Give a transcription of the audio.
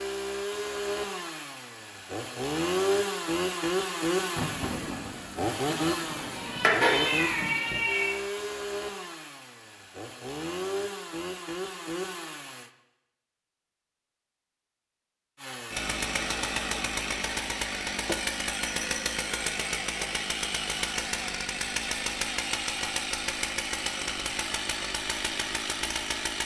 (no speech)